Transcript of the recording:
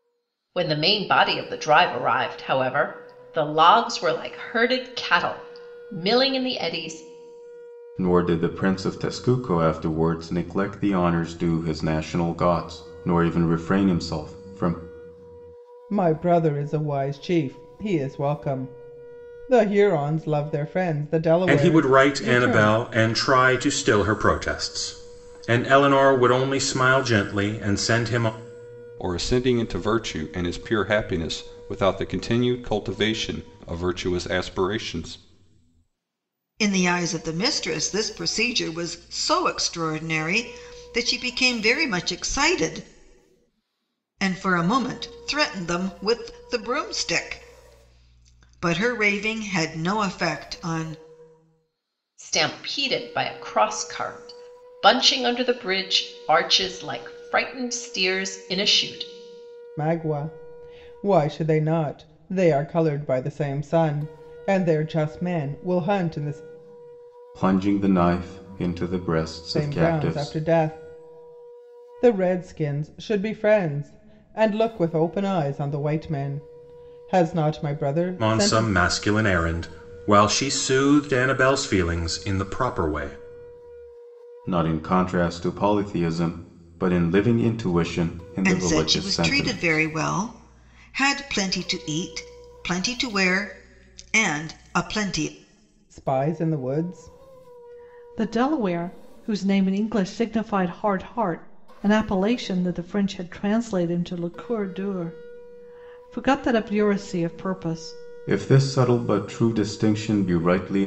When the main body of the drive arrived, however, the logs were like herded cattle, milling in the eddies. Nor did the Prince of Tezcuco afterwards neglect the honors due his national gods, nor even refrain himself from... My brother is a wise chief. He is welcome. The Hurons love their friends, the Delawares. And he would write Annabel and try to still her protests. And Elinor would only smile gently and send him on. Or ascending into virtue and his pure happiness without the continued cultivation of virtuous aspirations. In the eyes of the mistress, this procedure was so extraordinary that she became very much excited, and for a moment threatened them with the broomstick. But her raving had no effect on... Stampeded by a cross-current, bunching under the bridge arches like frightened steers in a chute. Magua. Why should they not? They are colored by the same sun, and their just men will hunt in the... Plunging the knife into the breasts of captives. After death. The redskins should be friends, and look with open eyes on the white men. Has not my brother... On some masculine errand, while she soothed Annabel's feelings in the proper way. Not in contrast to polytheism, but in living intuition in the religious sentiment. And said she was treated very well, had plenty to eat, plenty to wear, and a plenty... Spies in the woods? The Delaware, whose name in English signified hard heart, an appellation that the French had translated into le coeur dur, forgot that obduracy of purpose. If this subtle but true distinction be rightly